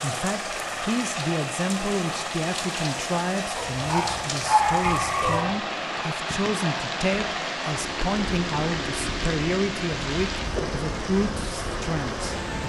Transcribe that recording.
In fact, he is the example which the African tribes from which these stories came have chosen to take as pointing out the superiority of weak over brute strength.